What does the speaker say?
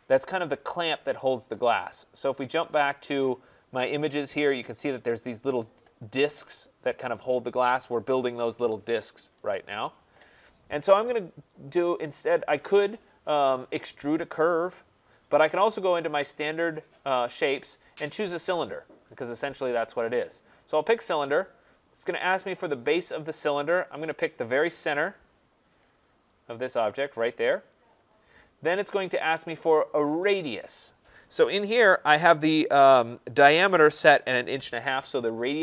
That's kind of the clamp that holds the glass. So if we jump back to my images here, you can see that there's these little discs that kind of hold the glass. We're building those little discs right now. And so I'm going to do, instead, I could extrude a curve, but I can also go into my standard shapes and choose a cylinder, because essentially that's what it is. So I'll pick cylinder. It's going to ask me for the base of the cylinder. I'm going to pick the very center of this object right there. Then it's going to ask me for a radius. So in here I have the diameter set at 1.5 inches, so the radius